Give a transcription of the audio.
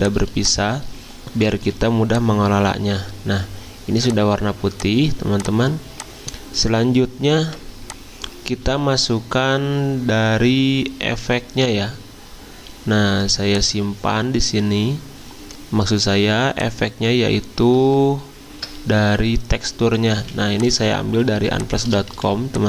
berpisah biar kita mudah mengelolanya. Nah, ini sudah warna putih, teman-teman. Selanjutnya kita masukkan dari efeknya ya. Nah, saya simpan di sini. Maksud saya efeknya yaitu dari teksturnya. Nah, ini saya ambil dari unflash.com, teman-teman.